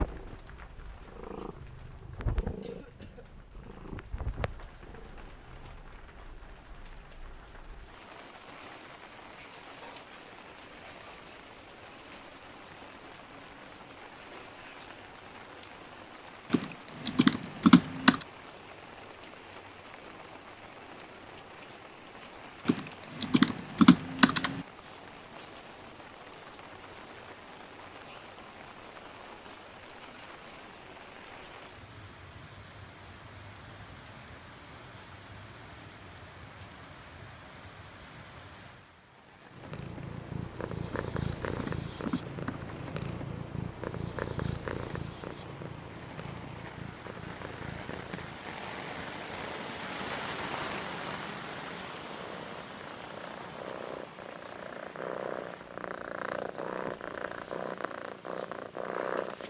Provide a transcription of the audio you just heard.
(no speech)